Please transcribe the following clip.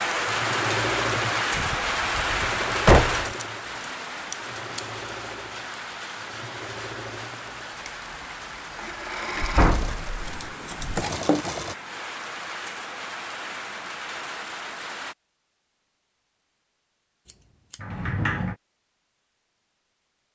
(no speech)